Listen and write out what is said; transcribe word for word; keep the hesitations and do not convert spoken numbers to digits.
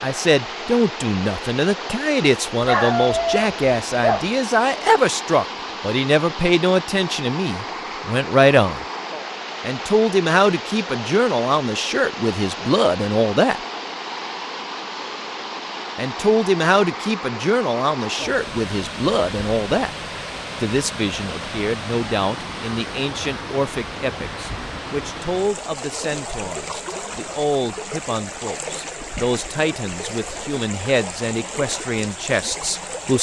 I said, don't do nothing to the kite. It's one of the most jackass ideas I ever struck. But he never paid no attention to me. Went right on. And told him how to keep a journal on the shirt with his blood and all that. And told him how to keep a journal on the shirt with his blood and all that. To this vision appeared, no doubt, in the ancient Orphic epics, which told of the centaurs, the old hippanthropes, those titans with human heads and equestrian chests, who